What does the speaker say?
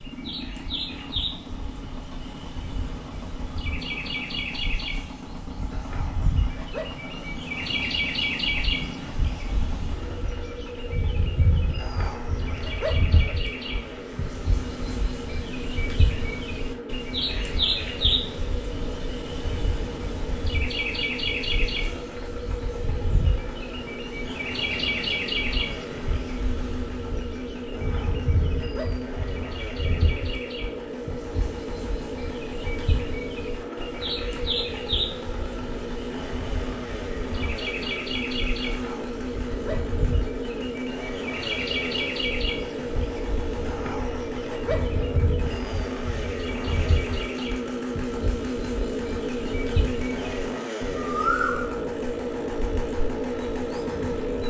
(no speech)